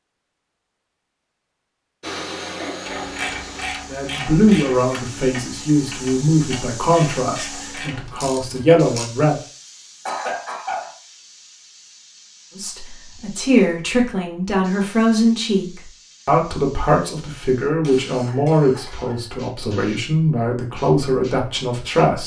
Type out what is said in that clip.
The blue around the face is used to remove it by contrast and to cast the yellow and red. A tear trickling down her frozen cheek. Out to the parts of the figure which are more exposed to observation by the closer adaptation of stress.